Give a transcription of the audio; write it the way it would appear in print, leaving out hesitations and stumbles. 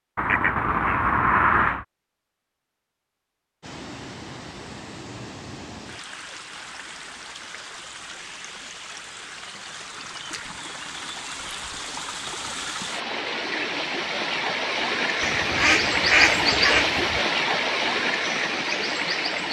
(no speech)